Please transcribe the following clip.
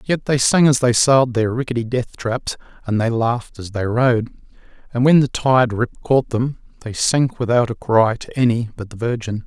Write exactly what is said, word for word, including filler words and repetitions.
Yet they sang as they sailed their rickety death traps, and they laughed as they rowed. And when the tide rip caught them, they sank without a cry to any but the Virgin.